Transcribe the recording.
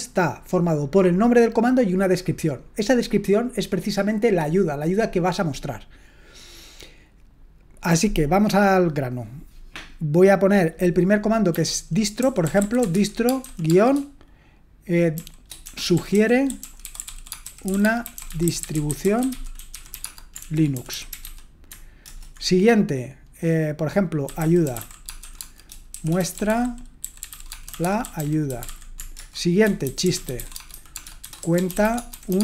está formado por el nombre del comando y una descripción. Esa descripción es precisamente la ayuda que vas a mostrar. Así que vamos al grano. Voy a poner el primer comando, que es distro, por ejemplo, distro sugiere una distribución Linux. Siguiente, por ejemplo, ayuda. Muestra la ayuda. Siguiente, chiste. Cuenta un